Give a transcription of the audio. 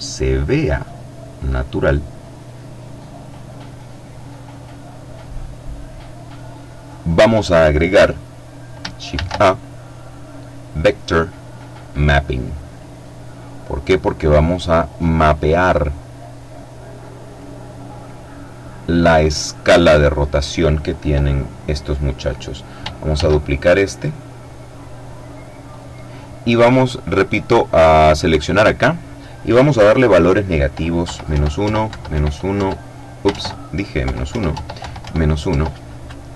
se vea natural, vamos a agregar Shift A, Vector Mapping. ¿Por qué? Porque vamos a mapear la escala de rotación que tienen estos muchachos. Vamos a duplicar este y vamos, repito, a seleccionar acá y vamos a darle valores negativos, -1, -1, ups, dije -1, -1,